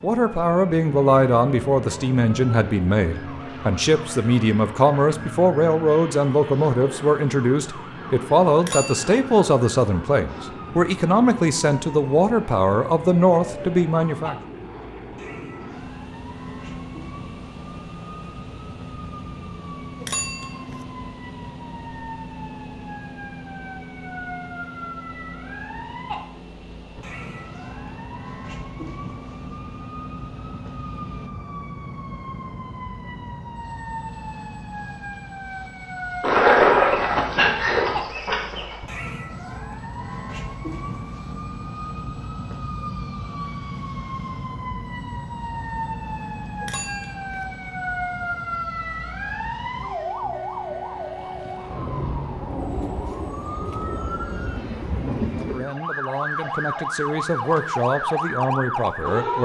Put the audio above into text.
Water power being relied on before the steam engine had been made, and ships the medium of commerce before railroads and locomotives were introduced, it followed that the staples of the Southern Plains were economically sent to the water power of the North to be manufactured. Of a long and connected series of workshops of the armory proper,